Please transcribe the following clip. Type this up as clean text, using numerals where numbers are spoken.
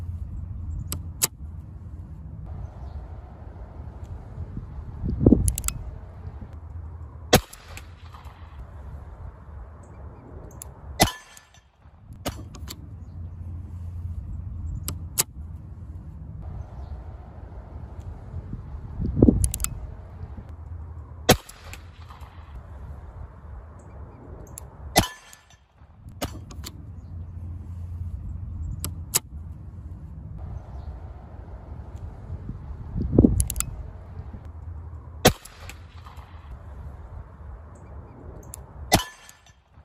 (no speech)